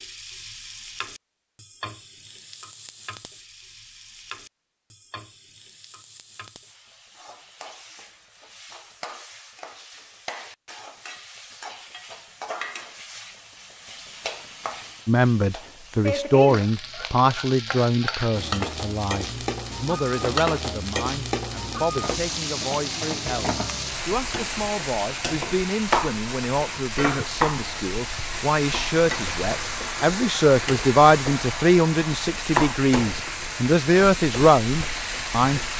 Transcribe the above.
Remembered for restoring partially drowned persons to life. Mother is a relative of mine, and Bob is taking a voyage for his health. You ask a small boy who's been in swimming when he ought to have been at Sunday school why his shirt is wet. Every circle is divided into 360 degrees, and as the earth is round, mine